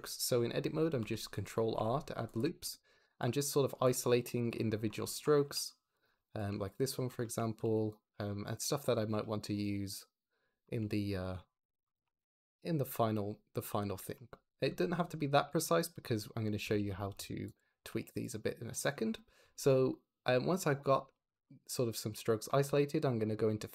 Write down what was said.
So in edit mode, I'm just Control-R to add loops and just sort of isolating individual strokes, like this one, for example, and stuff that I might want to use in the final thing. It doesn't have to be that precise because I'm going to show you how to tweak these a bit in a second. So once I've got sort of some strokes isolated, I'm going to go into